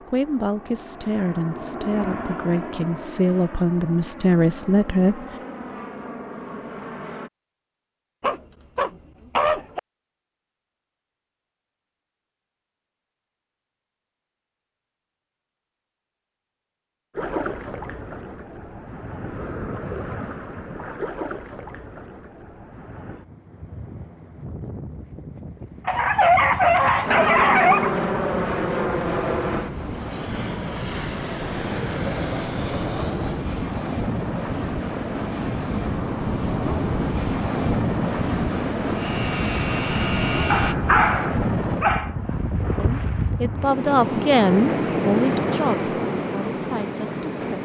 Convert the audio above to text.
Queen Balkis stared and stared at the great king's seal upon the mysterious letter. It popped up again, only to drop out of sight just a scratch.